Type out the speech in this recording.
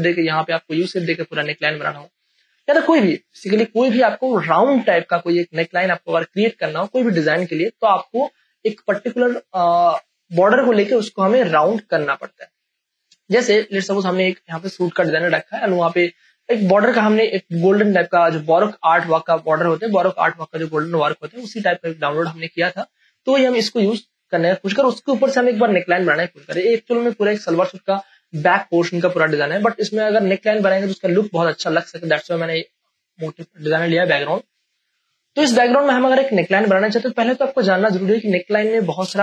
देखिए यहाँ पे आपको यू शेप देके पूरा नेकलाइन बनाना हो, या तो कोई भी बेसिकली कोई भी आपको राउंड टाइप का कोई एक नेकलाइन आपको अगर क्रिएट करना हो कोई भी डिजाइन के लिए, तो आपको एक पर्टिकुलर बॉर्डर को लेके उसको हमें राउंड करना पड़ता है। जैसे लेट्स सपोज हमने एक यहाँ पे सूट का डिजाइन रखा है, वहाँ पे एक बॉर्डर का हमने एक गोल्डन टाइप का जो बोरोक आर्ट वर्क का बॉर्डर होते हैं, बोरोक आर्ट वर्क का जो गोल्डन वर्क होता है उसी टाइप का डाउनलोड हमने किया था, तो ये हम इसको यूज करने का कोशिश कर, उसके ऊपर से हम एक बार नेकलाइन बनाने की कोशिश करें। एक्चुअली में पूरा एक सलवार सूट का बैक पोर्शन का पूरा डिजाइन है, बट इसमें अगर नेकलाइन बनाएंगे तो उसका लुक बहुत अच्छा लग सके, दैट्स व्हाई मैंने मोटिव डिजाइन लिया बैकग्राउंड। तो इस बैकग्राउंड में हम अगर एक नेकलाइन बनाना चाहते हैं तो पहले तो आपको जानना जरूरी है कि नेकलाइन में बहुत सारा